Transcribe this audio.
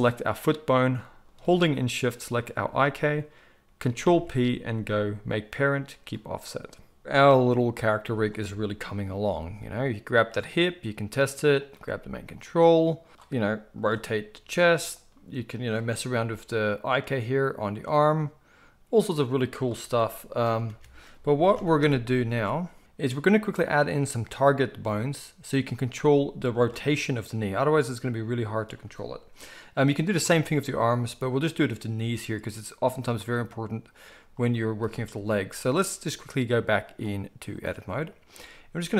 select our foot bone, holding in Shift, select our IK, Control P and go make parent, keep offset. Our little character rig is really coming along. You know, you grab that hip, you can test it, grab the main control, you know, rotate the chest. You can, you know, mess around with the IK here on the arm, all sorts of really cool stuff. But what we're going to do now is we're going to quickly add in some target bones so you can control the rotation of the knee. Otherwise, it's going to be really hard to control it. You can do the same thing with the arms, but we'll just do it with the knees here because it's oftentimes very important when you're working with the legs. So let's just quickly go back into edit mode. I'm just going